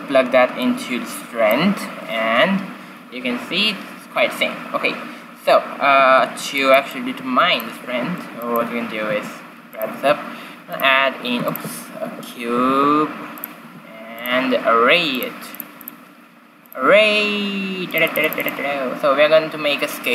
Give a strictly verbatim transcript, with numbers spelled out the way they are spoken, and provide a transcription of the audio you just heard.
plug that into the strand, and you can see it's quite the same. Okay, so uh, to actually determine the strand, what we can do is grab this up and add in oops, a cube and array it. Array. So we're going to make a scale.